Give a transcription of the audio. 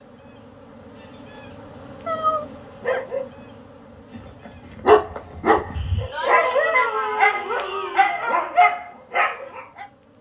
(no speech)